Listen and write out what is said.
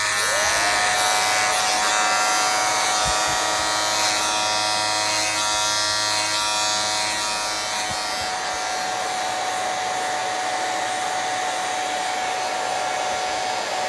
(no speech)